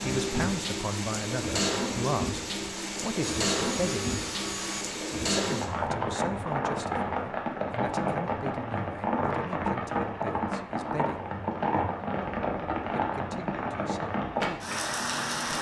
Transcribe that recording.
He was pounced upon by another, who asked, "What is this begging?" The second writer was so far justified, and that it cannot be denied that any plenty in beds is bedding. It continued to say,